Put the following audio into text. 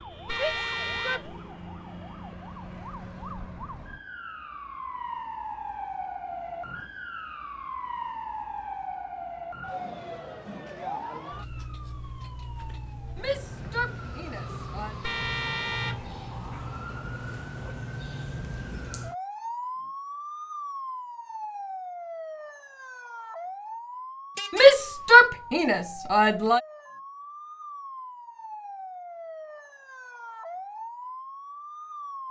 Mr. Penis Butt. Mr. Penis, I'd like...